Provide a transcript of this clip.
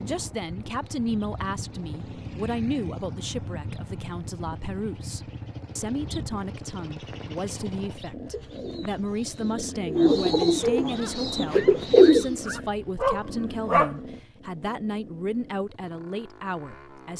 Just then, Captain Nemo asked me what I knew about the shipwreck of the Count de la Pérouse. Semi-Teutonic tongue was to the effect that Maurice the Mustanger, who had been staying at his hotel ever since his fight with Captain Kelvin, had that night ridden out at a late hour as